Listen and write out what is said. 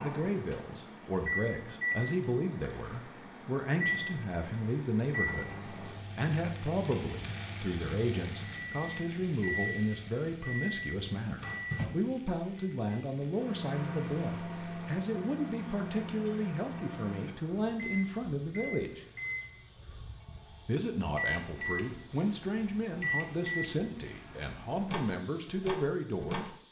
The Graybills, or the Greggs, as he believed they were anxious to have him leave the neighborhood, and had probably, through their agents, caused his removal in this very promiscuous manner. "We will paddle to land on the lower side of the bluff, as it wouldn't be particularly healthy for me to land in front of the village." Is it not ample proof, when strange men haunt this vicinity, and haunt the members to their very doors?